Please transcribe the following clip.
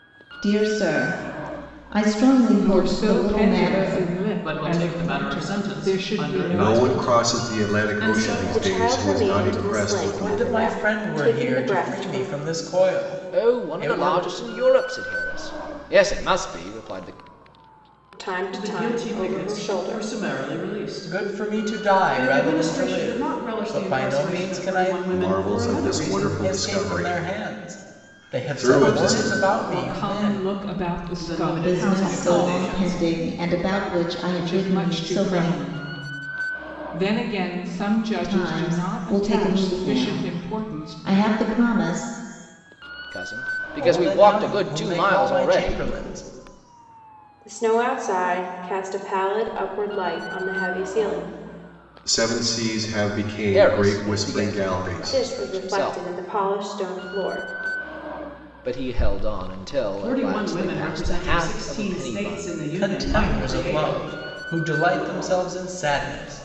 Dear Sir, I strongly hope the little matter... But we'll take the matter of sentence. No one crosses the Atlantic Ocean these days who is not impressed with me. That my friend were here to free me from this coil. Oh, one of the largest in Europe, said Harris. Yes, it must be, replied the... Time to time, over her shoulder. Summarily released. Good for me to die rather than to live, but by no means can I marvels of this wonderful discovery. Their hands. They have said words about me. Common look about the skull. Business so long pending, and about which I have written so many. Then again, some judges do not attach sufficient importance. I have the promise, cousin, because we've walked a good 2 miles already. The snow outside cast a pallid upward light on the heavy ceiling. 7 seas have became great whispering galleries. This was reflected in the polished stone floor. But he held on until 41 women representing 16 states in the Union, contemners of love, who delight themselves in sadness.